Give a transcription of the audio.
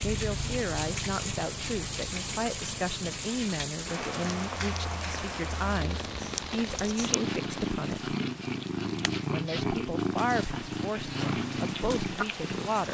Gabriel theorized, not without truth, that in a quiet discussion of any matter within reach of the speaker's eyes, these are usually fixed upon it. When there's people far past fourscore, of both weak as water,